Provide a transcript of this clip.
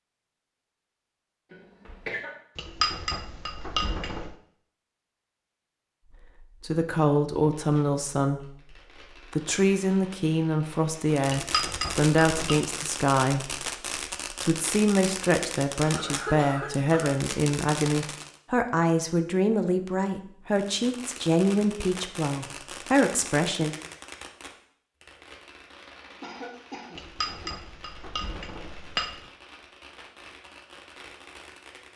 To the cold autumnal sun, the trees in the keen and frosty air burned out against the sky. 'Twould seem they stretched their branches bare to heaven in agony. Her eyes were dreamily bright, her cheeks genuine peach blow, her expression.